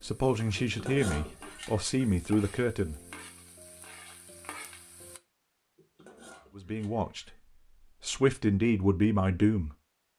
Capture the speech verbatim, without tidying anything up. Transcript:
supposing she should hear me, or see me through the curtain. I was being watched. Swift indeed would be my doom.